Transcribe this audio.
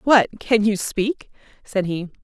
"What, can you speak?" said he.